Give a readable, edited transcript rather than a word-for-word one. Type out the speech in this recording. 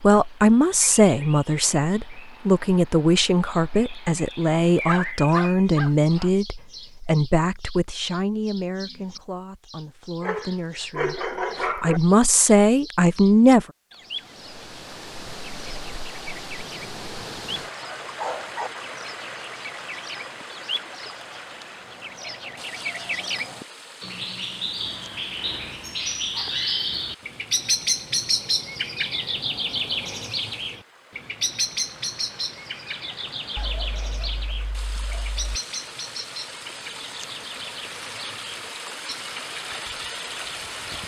"Well, I must say," Mother said, looking at the wishing carpet as it lay all darned and mended and backed with shiny American cloth on the floor of the nursery, "I must say I've never..."